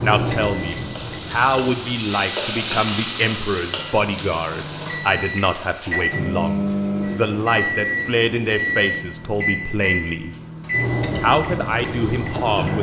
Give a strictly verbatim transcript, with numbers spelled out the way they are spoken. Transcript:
Now tell me, how would ye like to become the Emperor's bodyguard? I did not have to wait long. The light that flared in their faces told me plainly. How could I do him harm with